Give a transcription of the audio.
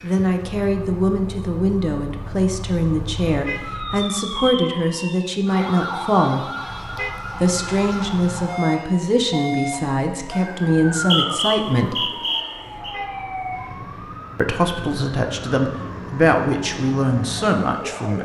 Then I carried the woman to the window and placed her in the chair and supported her so that she might not fall. The strangeness of my position, besides, kept me in some excitement. Hospitals attached to them, about which we learned so much from